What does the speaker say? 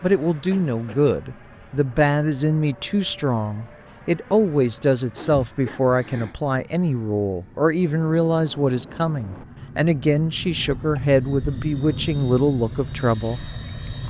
but it will do no good. The bad is in me too strong. It always does itself before I can apply any rule or even realize what is coming." And again she shook her head with a bewitching little look of trouble.